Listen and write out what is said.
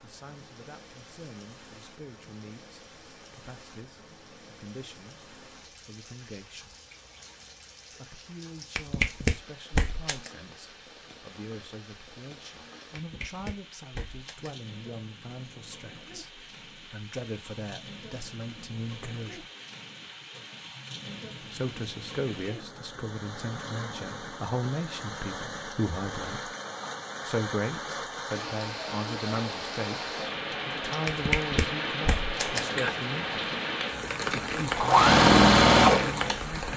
Science is adapted concerning the spiritual needs, capacities, or conditions of the congregation. A peculiarly charged and especially applied sense of the earth's over-population, and of a tribe of savages dwelling beyond the financial straits, and dreaded for their desolating incursion. Sotus of Scovius discovered in Central Asia a whole nation of people who hibernate, so great that they, under the man's state, tie the walls of each nest and scarcely move them.